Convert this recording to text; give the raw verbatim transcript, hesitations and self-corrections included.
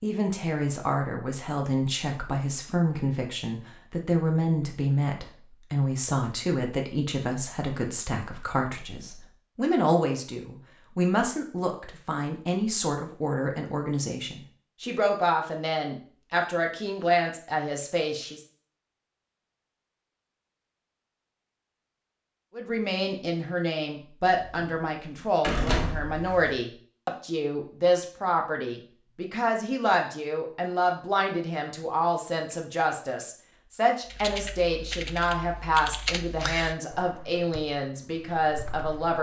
Even Terry's ardor was held in check by his firm conviction that there were men to be met, and we saw to it that each of us had a good stack of cartridges. Women always do. We mustn't look to find any sort of order and organization. She broke off, and then, after a keen glance at his face, she would remain in her name, but under my control during her minority. Left you this property because he loved you, and love blinded him to all sense of justice. Such an estate should not have passed into the hands of aliens because of a lover.